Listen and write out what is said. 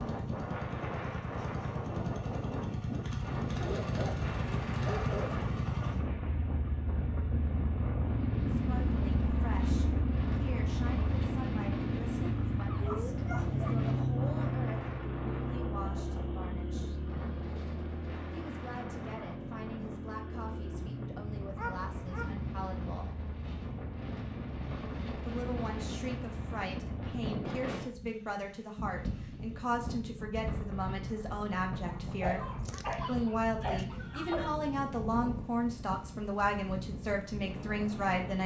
Sparkling fresh, clear, shining with sunlight and glistening sparkles, as though the whole earth were newly washed and varnished. He was glad to get it, finding his black coffee sweetened only with molasses unpalatable. The little one's shriek of fright and pain pierced his big brother to the heart and caused him to forget for the moment his own abject fear. Cackling wildly, even hauling out the long corn stalks from the wagon which had served to make Thring's ride the night